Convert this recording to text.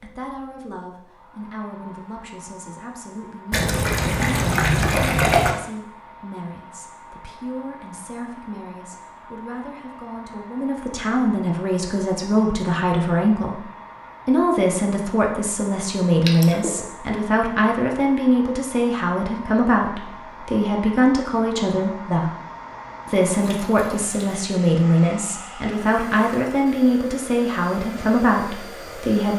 At that hour of love, an hour when voluptuousness is absolutely needed, Marius, the pure and seraphic Marius, would rather have gone to a woman of the town than have raised Cosette's robe to the height of her ankle. In all this, and athwart this celestial maidenliness, and without either of them being able to say how it had come about, they had begun to call each other the. This, and athwart this celestial maidenliness, and without either of them being able to say how it had come about, they had